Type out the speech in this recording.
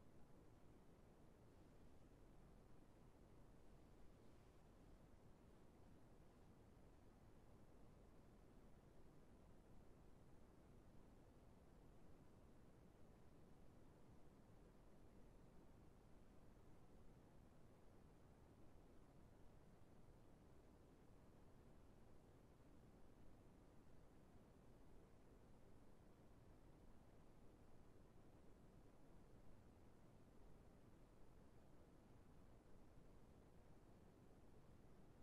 (no speech)